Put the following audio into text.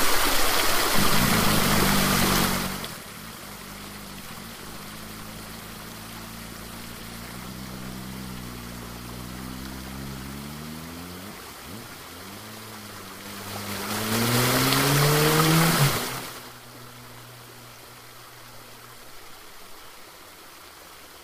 (no speech)